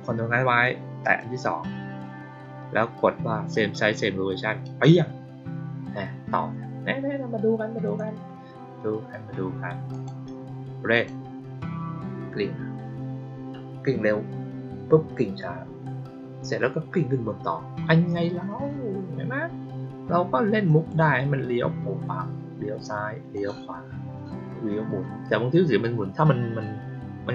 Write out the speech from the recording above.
คอนโทรลค้างไว้แตะที่2แล้วกดว่า same size same resolution ไปยังต่อแน่ๆมาดูกันเรดกลิ่งเร็วปุ๊บกลิ่งช้าเสร็จแล้วก็กลิ่งขึ้นบนต่ออันไงแล้วเห็นไหมเราก็เล่นมุกได้มันเลี้ยวปูปากเลี้ยวซ้ายเลี้ยวขวาเลี้ยวหมุนแต่บางทีรู้สึกมันหมุนถ้ามัน